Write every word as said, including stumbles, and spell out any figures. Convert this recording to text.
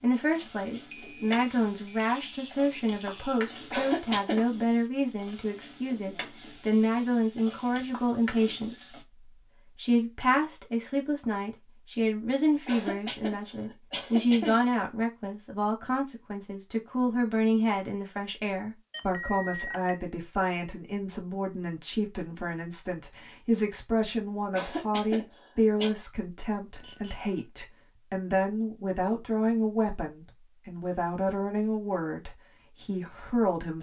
In the first place, Magdalen's rash desertion of her post served to have no better reason to excuse it than Magdalen's incorrigible impatience. She had passed a sleepless night, she had risen feverish and wretched, and she had gone out reckless of all consequences to cool her burning head in the fresh air. Barcomas eyed the defiant and insubordinate chieftain for an instant, his expression one of haughty, fearless contempt and hate, and then, without drawing a weapon and without uttering a word, he hurled himself